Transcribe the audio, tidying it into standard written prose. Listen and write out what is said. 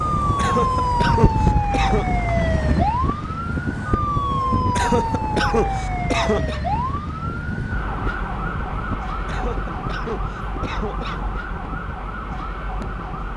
(no speech)